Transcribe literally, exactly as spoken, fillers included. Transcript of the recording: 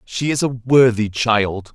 She is a worthy child.